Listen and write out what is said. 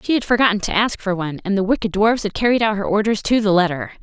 She had forgotten to ask for one, and the wicked dwarfs had carried out her orders to the letter.